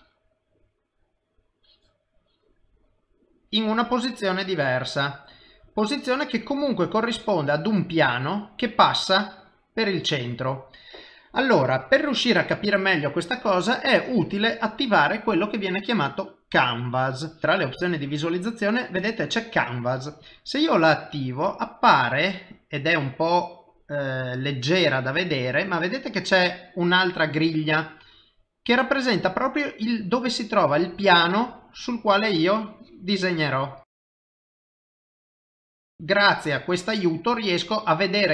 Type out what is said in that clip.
in una posizione diversa, posizione che comunque corrisponde ad un piano che passa per il centro. Allora, per riuscire a capire meglio questa cosa è utile attivare quello che viene chiamato Canvas. Tra le opzioni di visualizzazione, vedete, c'è Canvas. Se io la attivo, appare, ed è un po' leggera da vedere, ma vedete che c'è un'altra griglia che rappresenta proprio dove si trova il piano sul quale io disegnerò. Grazie a questo aiuto riesco a vedere